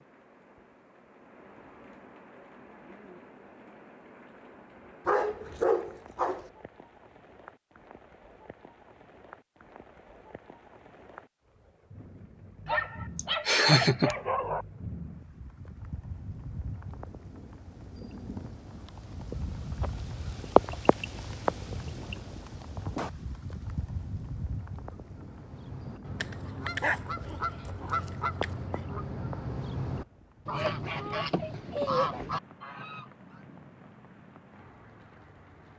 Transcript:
(no speech)